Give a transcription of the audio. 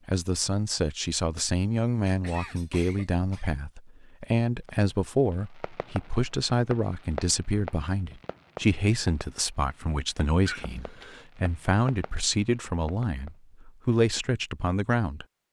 As the sun set, she saw the same young man walking gaily down the path, and, as before, he pushed aside the rock and disappeared behind it. She hastened to the spot from which the noise came, and found it proceeded from a lion who lay stretched upon the ground.